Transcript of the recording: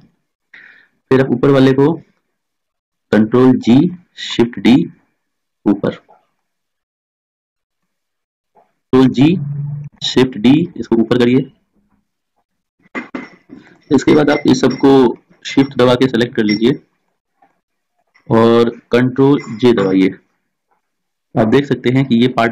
फिर आप ऊपर वाले को कंट्रोल G शिफ्ट D ऊपर, कंट्रोल G शिफ्ट D इसको ऊपर करिए। इसके बाद आप इस सबको शिफ्ट दबा के सेलेक्ट कर लीजिए और कंट्रोल J दबाइए। आप देख सकते हैं कि ये पार्ट